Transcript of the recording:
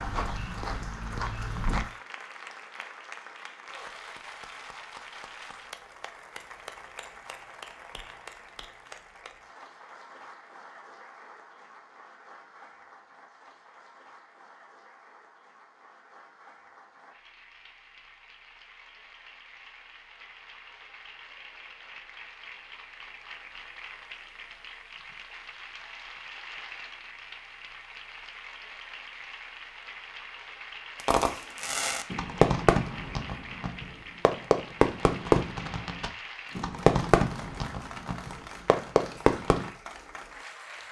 (no speech)